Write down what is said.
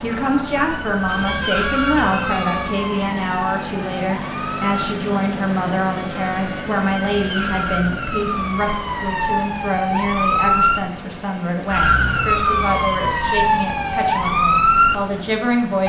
"Here comes Jasper, Mama, safe and well," cried Octavia an hour or two later, as she joined her mother on the terrace, where my lady had been pacing restlessly to and fro nearly ever since her son rode away, fiercely while they were shaking it petulantly, while the gibbering voice